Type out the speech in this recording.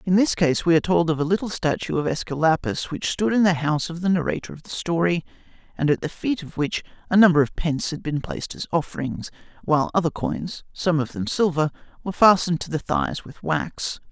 In this case, we are told of a little statue of Aesculapius which stood in the house of the narrator of the story, and at the feet of which a number of pence had been placed as offerings, while other coins, some of them silver, were fastened to the thighs with wax.